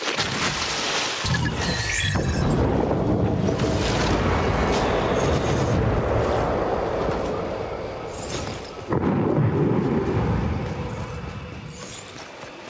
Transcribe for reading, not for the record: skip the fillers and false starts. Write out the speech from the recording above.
(no speech)